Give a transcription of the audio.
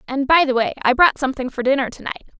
And by the way, I brought something for dinner tonight.